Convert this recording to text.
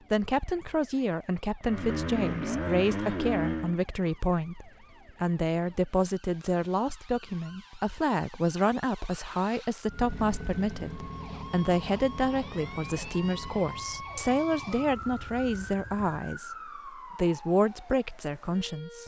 Then Captain Crozier and Captain Fitzjames raised a cairn on Victory Point, and there deposited their last document. A flag was run up as high as the topmast permitted, and they headed directly for the steamer's course. Sailors dared not raise their eyes. These words pricked their conscience.